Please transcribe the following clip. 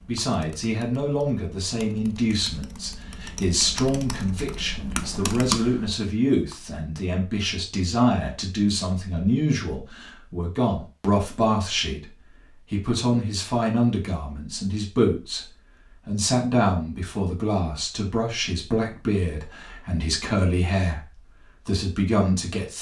Besides, he had no longer the same inducements. His strong convictions, the resoluteness of youth, and the ambitious desire to do something unusual were gone. Rough bath sheet. He put on his fine undergarments and his boots, and sat down before the glass to brush his black beard and his curly hair, that had begun to get